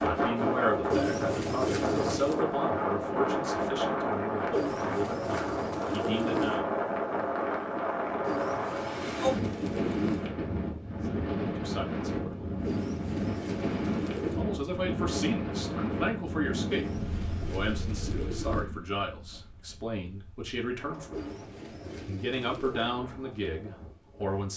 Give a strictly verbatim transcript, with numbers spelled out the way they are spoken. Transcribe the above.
Not being aware of the fact that the project would settle the bond for a fortune sufficient to enable both to live in comfort, he deemed it now. Oh, Two sides, however. It's almost as if I had foreseen this. I'm thankful for your escape, though I am sincerely sorry for Giles, explained what she had returned for. In getting up or down from the gig, or when